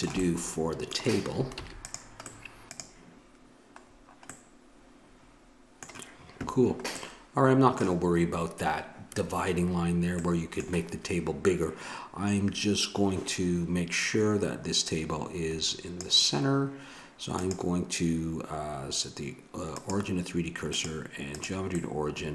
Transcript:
to do for the table. Cool. All right, I'm not going to worry about that dividing line there where you could make the table bigger. I'm just going to make sure that this table is in the center. So I'm going to set the origin to 3D cursor and geometry to origin.